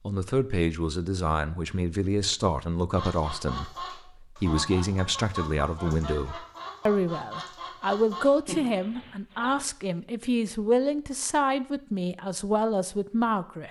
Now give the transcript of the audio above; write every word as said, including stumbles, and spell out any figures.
On the third page was a design which made Villiers start and look up at Austen. He was gazing abstractedly out of the window. Very well. I will go to him and ask him if he is willing to side with me as well as with Margaret.